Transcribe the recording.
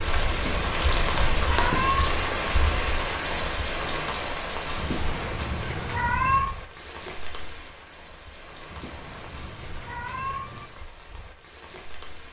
(no speech)